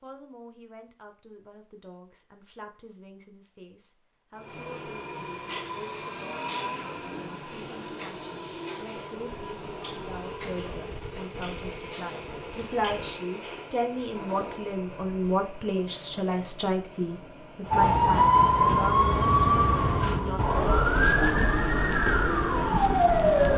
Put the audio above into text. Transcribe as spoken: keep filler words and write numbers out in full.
Furthermore, he went up to one of the dogs and flapped his wings in his face. Helpful ability makes the dog freedom to action, and I saved the down furthest and southeast to fly. Replied she, Tell me in what limb or in what place shall I strike thee with my fangs, for thou knowest what it seemed not better to the hands. So saying, she